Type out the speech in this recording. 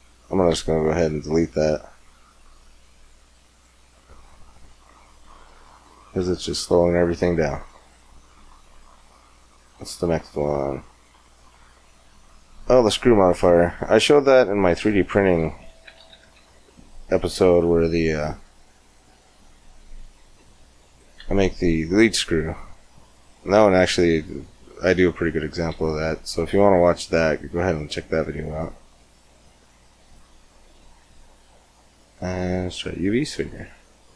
I'm just going to go ahead and delete that, because it's just slowing everything down. What's the next one? Oh, the screw modifier. I showed that in my 3D printing episode where I make the lead screw. And that one actually, I do a pretty good example of that. So if you want to watch that, go ahead and check that video out. And let's try UV sphere.